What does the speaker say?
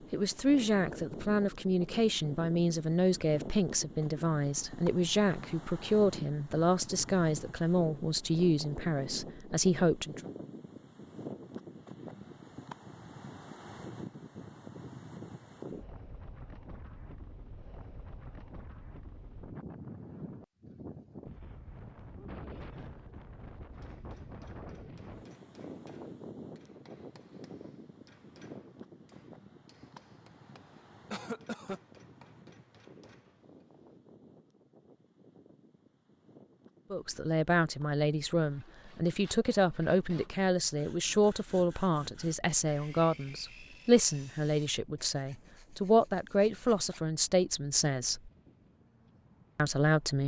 It was through Jacques that the plan of communication by means of a nosegay of pinks had been devised, and it was Jacques who procured him the last disguise that Clement was to use in Paris, as he hoped and tried. Books that lay about in my lady's room, and if you took it up and opened it carelessly it was sure to fall apart at his essay on gardens. Listen, her ladyship would say, to what that great philosopher and statesman says. Out aloud to me.